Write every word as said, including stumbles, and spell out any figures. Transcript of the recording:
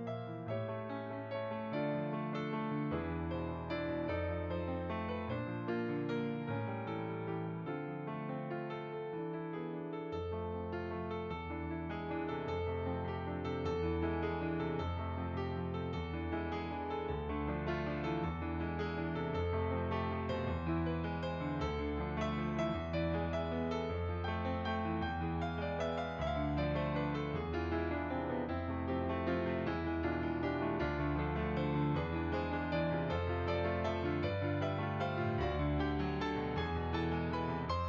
(no speech)